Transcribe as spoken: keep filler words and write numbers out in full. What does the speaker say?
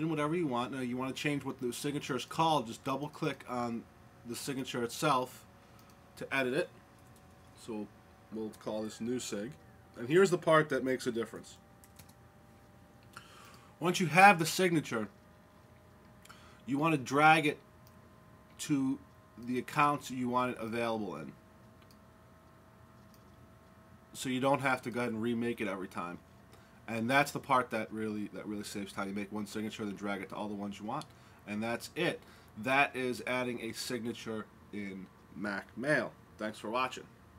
whatever you want. Now you want to change what the signature is called, just double click on the signature itself to edit it. So we'll call this new sig. And here's the part that makes a difference. Once you have the signature, you want to drag it to the accounts you want it available in, so you don't have to go ahead and remake it every time. And that's the part that really that really saves time. You make one signature, then drag it to all the ones you want, and that's it. That is adding a signature in Mac Mail. Thanks for watching.